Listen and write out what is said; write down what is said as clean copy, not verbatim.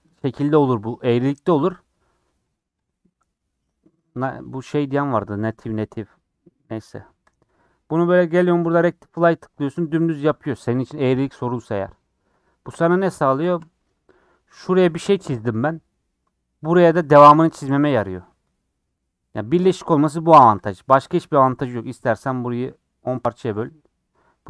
şekilde olur bu. Eğrilikte olur. Bu şey diyen vardı. Native. Neyse. Bunu böyle geliyorsun, burada Rectify tıklıyorsun. Dümdüz yapıyor. Senin için eğrilik sorulsa eğer. Bu sana ne sağlıyor? Şuraya bir şey çizdim ben. Buraya da devamını çizmeme yarıyor. Yani birleşik olması bu avantaj. Başka hiçbir avantajı yok. İstersen burayı 10 parçaya böl.